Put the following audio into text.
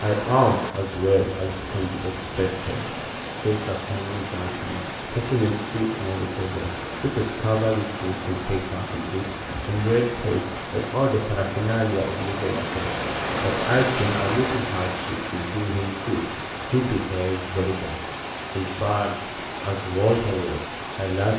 I am as well as can be expected, says Attorney Garfield, taking a seat near the table, which was covered with printed paper and books and red tape and all the paraphernalia of legal affairs. But I think a little hardship will do him good. He behaved very well. As bad as Walter was, I laughed